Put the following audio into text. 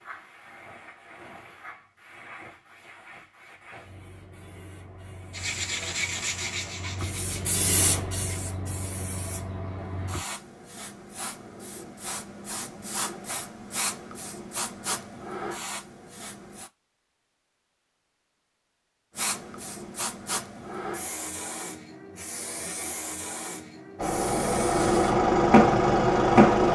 (no speech)